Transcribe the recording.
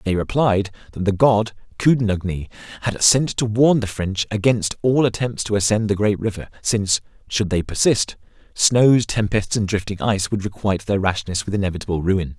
He replied that the god Kudnugni had sent to warn the French against all attempts to ascend the great river, since, should they persist, snows, tempests and drifting ice would requite their rashness with inevitable ruin.